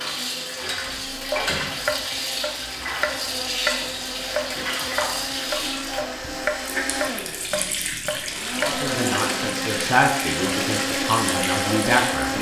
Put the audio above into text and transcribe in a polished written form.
Saturday because the content of the background.